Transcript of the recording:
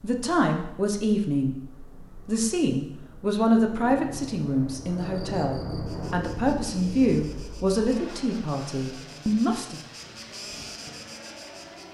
The time was evening. The scene was one of the private sitting rooms in the hotel, and the purpose in view was a little tea party.